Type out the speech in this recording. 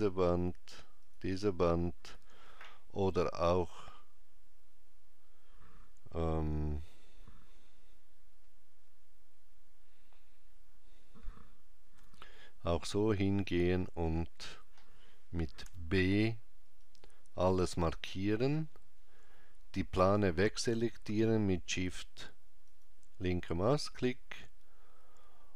diese Wand oder auch so hingehen und mit B alles markieren, die Plane wegselektieren mit Shift linker Mausklick